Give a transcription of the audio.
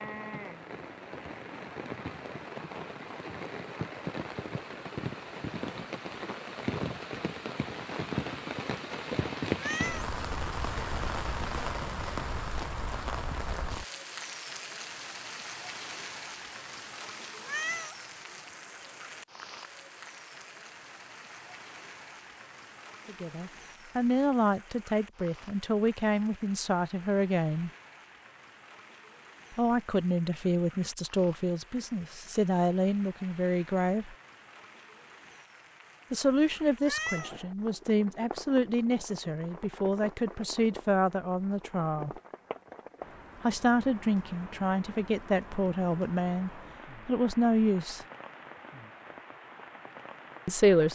ค่ะtogether, and then alight to take breath until we came within sight of her again. "Oh, I couldn't interfere with Mr. Storefield's business," said Aileen, looking very grave. The solution of this question was deemed absolutely necessary before they could proceed farther on the trial. I started drinking, trying to forget that Port Albert man, but it was no use. Sailors